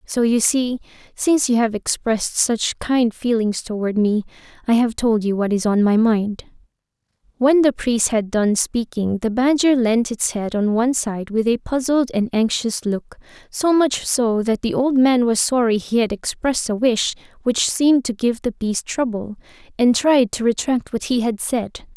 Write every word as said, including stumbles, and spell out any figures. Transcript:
So you see, since you have expressed such kind feelings toward me, I have told you what is on my mind." When the priest had done speaking, the badger leant its head on one side with a puzzled and anxious look, so much so that the old man was sorry he had expressed a wish which seemed to give the beast trouble, and tried to retract what he had said.